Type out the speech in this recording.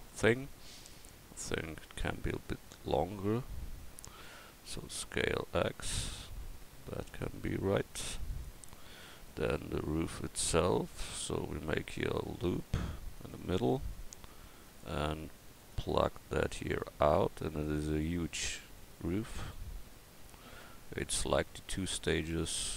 thing. I think it can be a bit longer. So scale X, that can be right. Then the roof itself, so we make here a loop in the middle and plug that here out, and it is a huge roof. It's like the 2 stages